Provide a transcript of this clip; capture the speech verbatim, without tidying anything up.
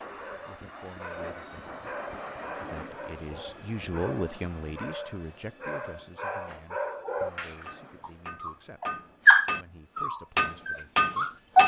with a formal way to think of it, that it is usual with young ladies to reject the addresses of a man whom they secretly mean to accept, when he first applies for their favor,